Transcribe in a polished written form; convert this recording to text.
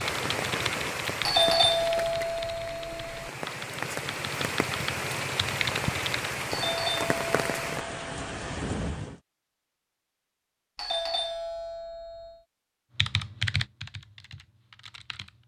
(no speech)